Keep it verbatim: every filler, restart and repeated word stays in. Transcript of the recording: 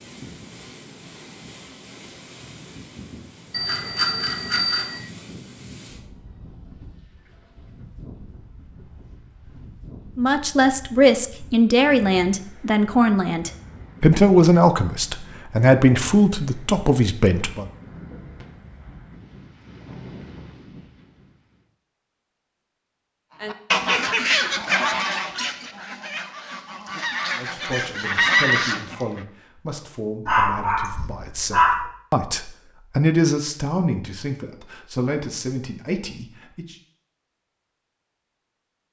Much less risk in Dairyland than Cornland. Pinto was an alchemist and had been fooled to the top of his bent by Inequality and folly must form a narrative by itself. Right, and it is astounding to think that so late as seventeen eighty, it